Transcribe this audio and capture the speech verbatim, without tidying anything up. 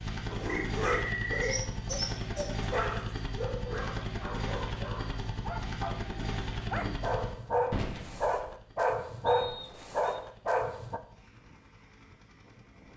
(no speech)